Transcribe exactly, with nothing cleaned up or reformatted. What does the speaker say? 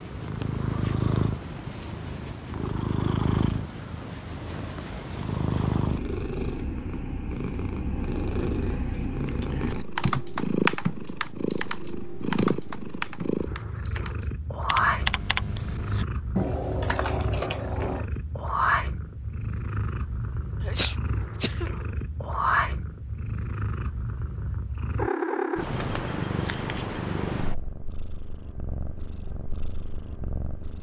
(no speech)